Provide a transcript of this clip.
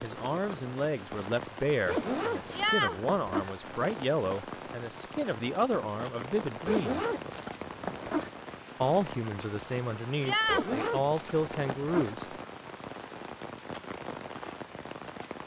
His arms and legs were left bare, and the skin of one arm was bright yellow, and the skin of the other arm a vivid green. All humans are the same underneath. They all kill kangaroos.